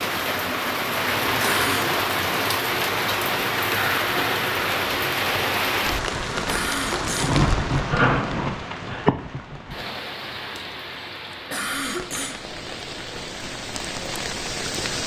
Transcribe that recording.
(no speech)